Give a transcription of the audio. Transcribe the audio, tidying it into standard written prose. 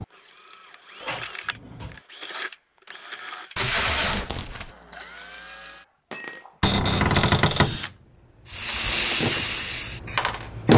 (no speech)